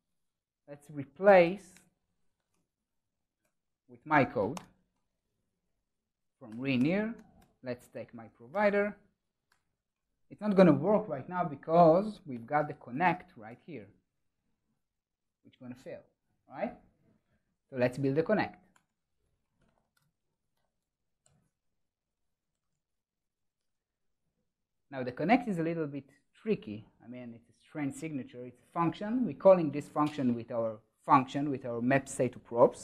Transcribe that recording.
let's replace with my code from Rainier. Let's take my provider. It's not going to work right now because we've got the connect right here, which is going to fail, right? So let's build the connect. Now the connect is a little bit tricky. I mean, it's a strange signature. It's a function. We're calling this function with our map state to props.